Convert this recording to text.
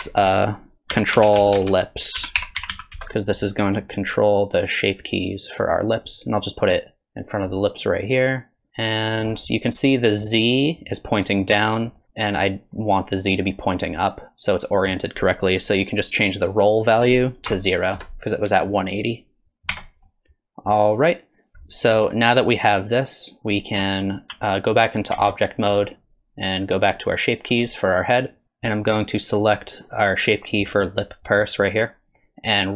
control lips, because this is going to control the shape keys for our lips, and I'll just put it in front of the lips right here. And you can see the Z is pointing down, and I want the Z to be pointing up so it's oriented correctly. So you can just change the roll value to 0 because it was at 180. All right, so now that we have this, we can go back into object mode and go back to our shape keys for our head. And I'm going to select our shape key for lip purse right here and